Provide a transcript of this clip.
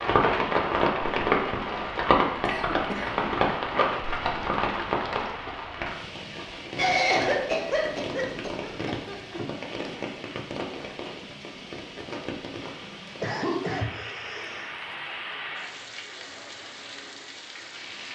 (no speech)